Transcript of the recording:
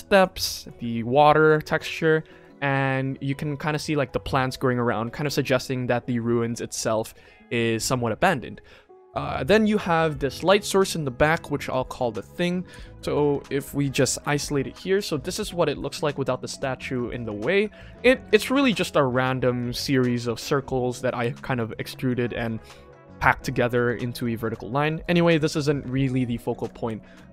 steps, the water texture, and you can kind of see like the plants growing around, kind of suggesting that the ruins itself is somewhat abandoned. Then you have this light source in the back, which I'll call the thing. So if we just isolate it here, so this is what it looks like without the statue in the way. It's really just a random series of circles that I kind of extruded and packed together into a vertical line. Anyway, this isn't really the focal point